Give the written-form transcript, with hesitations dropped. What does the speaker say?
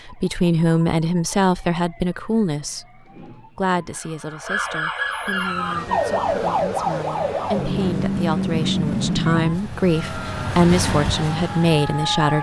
between whom and himself there had been a coolness. Glad to see his little sister, whom he remembered so pretty and smiling, and pained at the alteration which time, grief, and misfortune had made in the shattered